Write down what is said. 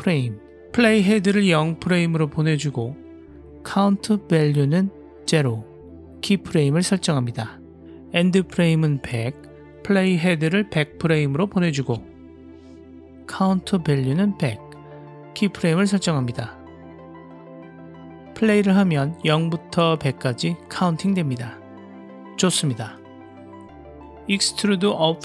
프레임, 플레이 헤드를 0프레임으로 보내주고 카운트 밸류는 0, 키프레임을 설정합니다. 엔드 프레임은 100, 플레이 헤드를 100프레임으로 보내주고 카운트 밸류는 100, 키프레임을 설정합니다. 플레이를 하면 0부터 100까지 카운팅 됩니다. 좋습니다. 익스트루드 업